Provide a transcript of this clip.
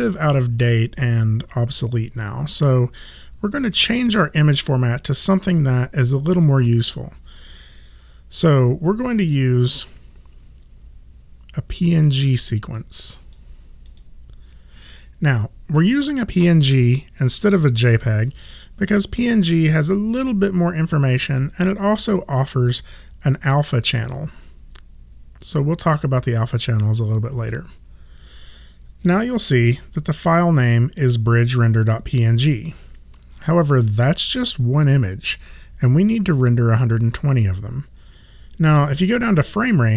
out of date and obsolete now. So we're going to change our image format to something that is a little more useful. So we're going to use a PNG sequence. Now, we're using a PNG instead of a JPEG because PNG has a little bit more information and it also offers an alpha channel. So we'll talk about the alpha channels a little bit later. Now you'll see that the file name is bridgerender.png. However, that's just one image, and we need to render 120 of them. Now, if you go down to frame range,